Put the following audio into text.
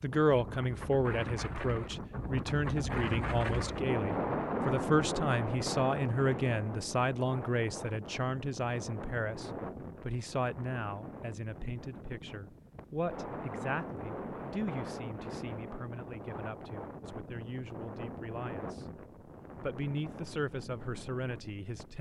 The girl, coming forward at his approach, returned his greeting almost gaily. For the first time he saw in her again the sidelong grace that had charmed his eyes in Paris, but he saw it now as in a painted picture. "What, exactly, do you seem to see me permanently given up to?" was with their usual deep reliance. But beneath the surface of her serenity his